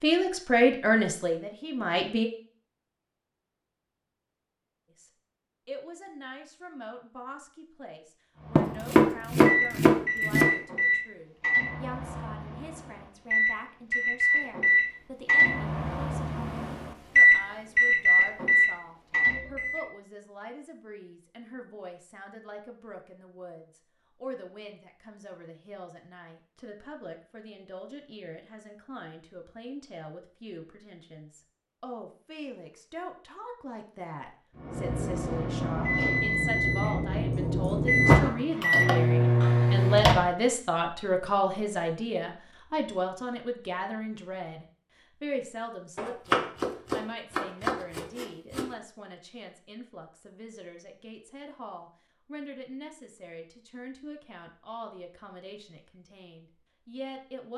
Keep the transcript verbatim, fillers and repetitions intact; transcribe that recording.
Felix prayed earnestly that he might be. It was a nice, remote, bosky place where no crowd of birds would be likely to intrude. Young Scott and his friends ran back into their square, but the enemy was close at home. Her eyes were dark and soft. Her foot was as light as a breeze, and her voice sounded like a brook in the woods, or the wind that comes over the hills at night. To the public, for the indulgent ear, it has inclined to a plain tale with few pretensions. "Oh, Felix, don't talk like that," said Cicely Shaw. In such vault I had been told that Mister Reed had buried, and led by this thought to recall his idea, I dwelt on it with gathering dread. Very seldom slipped it, I might say never indeed, unless when a chance influx of visitors at Gateshead Hall rendered it necessary to turn to account all the accommodation it contained. Yet it was